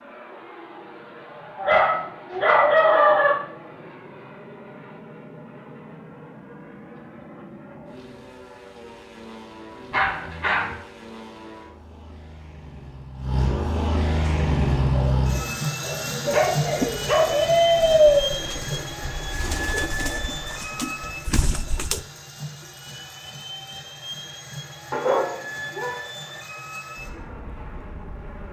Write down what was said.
(no speech)